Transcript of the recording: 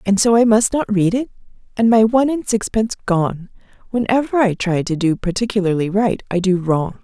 and so I must not read it, and my 1 and 6pence gone. Whenever I try to do particularly right, I do wrong.